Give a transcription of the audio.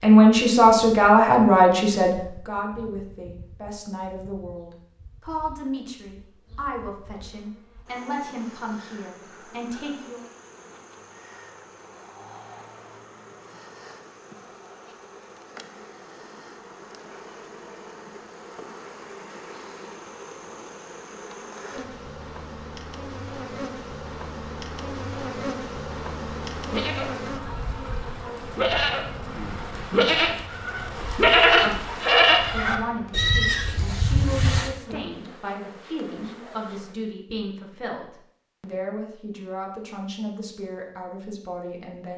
And when she saw Sir Galahad ride, she said, God be with thee, best knight of the world. Call Dimitri, I will fetch him, and let him come here, and take you. Duty being fulfilled. Therewith he drew out the truncheon of the spear out of his body, and then